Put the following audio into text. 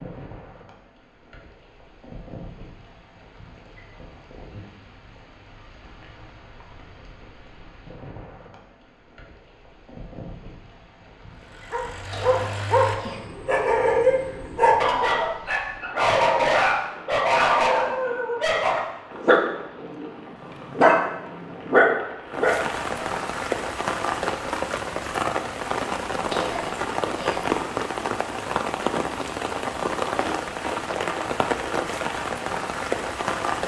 (no speech)